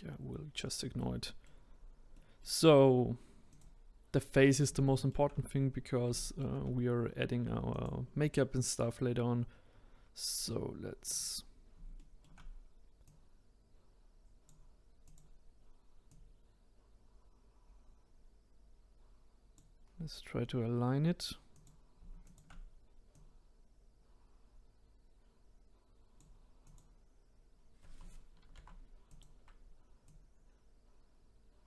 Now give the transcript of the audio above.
Yeah, we'll just ignore it. So the face is the most important thing because we are adding our makeup and stuff later on. So let's try to align it.